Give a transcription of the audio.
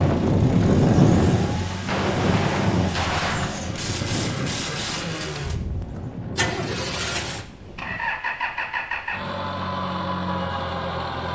(no speech)